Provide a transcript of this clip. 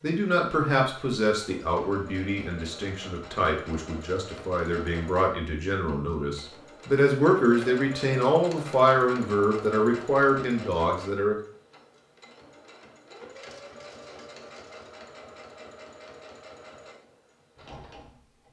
They do not perhaps possess the outward beauty and distinction of type which would justify their being brought into general notice, but as workers they retain all the fire and verve that are required in dogs that are